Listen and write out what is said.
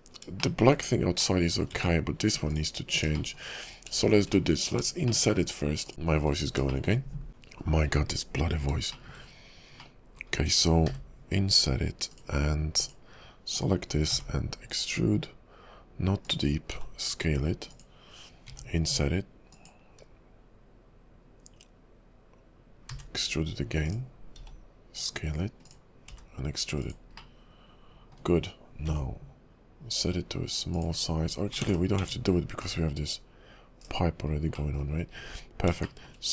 The black thing outside is okay, but this one needs to change. So let's do this. Let's insert it first. My voice is going again. My god, this bloody voice. Okay, so insert it and select this and extrude. Not too deep. Scale it. Insert it. Extrude it again. Scale it. And extrude it. Good. Now set it to a small size. Actually, we don't have to do it because we have this pipe already going on, right? Perfect.